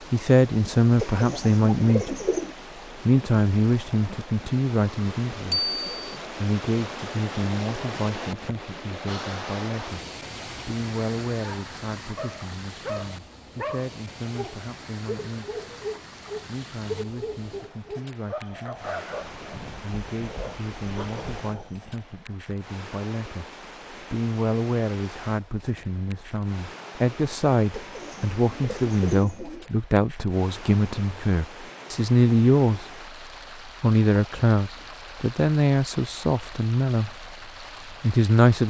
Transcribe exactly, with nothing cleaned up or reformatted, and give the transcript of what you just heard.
he said in summer perhaps they might meet. Meantime, he wished him to continue writing his interviews, and engaged to give the immortal voice and attention he deserved by letter, being well aware of his sad position in his family. He said in summer perhaps they might meet. Meantime, he wished him to continue writing his interviews, and engaged to give the immortal voice and attention he was able by letter, being well aware of his hard position in his family. Edgar sighed, and walking to the window, looked out towards Gimmerton Kirk. "This is nearly yours, only there are clouds, but then they are so soft and mellow. It is nicer